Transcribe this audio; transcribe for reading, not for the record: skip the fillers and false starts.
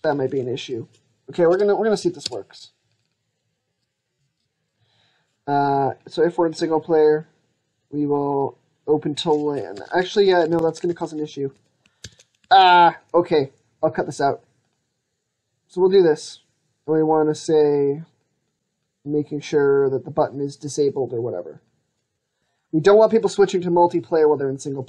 That might be an issue. Okay, we're gonna see if this works. So if we're in single player, we will open to LAN. Actually, yeah, no, that's gonna cause an issue. Okay, I'll cut this out. So we'll do this. We want to say, making sure that the button is disabled or whatever. We don't want people switching to multiplayer while they're in single player.